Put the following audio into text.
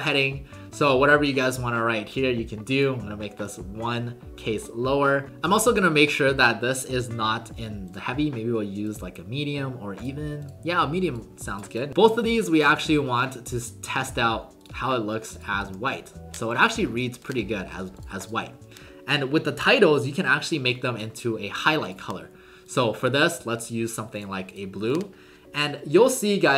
heading. So whatever you guys want to write here, you can do. I'm going to make this one case lower. I'm also going to make sure that this is not in the heavy. Maybe we'll use like a medium or even, yeah, a medium sounds good. Both of these, we actually want to test out how it looks as white. So it actually reads pretty good as white. And with the titles, you can actually make them into a highlight color. So for this, let's use something like a blue. And you'll see, guys,